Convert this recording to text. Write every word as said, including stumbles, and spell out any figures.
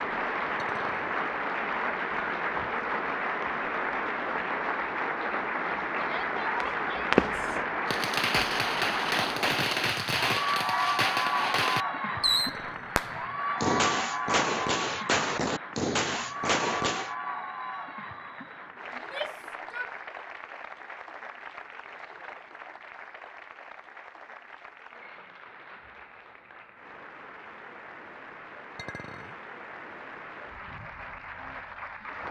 (no speech)